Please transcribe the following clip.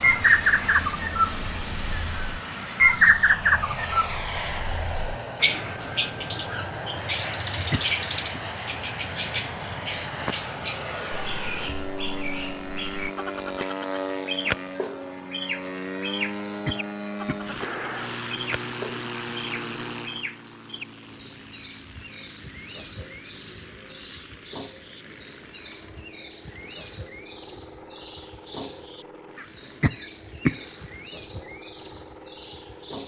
(no speech)